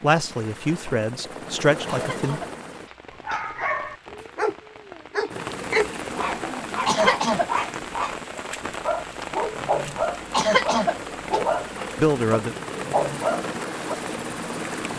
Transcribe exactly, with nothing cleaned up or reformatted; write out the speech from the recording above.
Lastly, a few threads, stretched like a thin... builder of the...